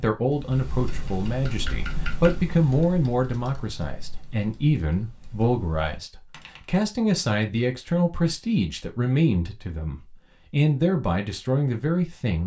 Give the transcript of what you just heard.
their old unapproachable majesty, but become more and more democratized, and even vulgarized, casting aside the external prestige that remained to them, and thereby destroying the very thing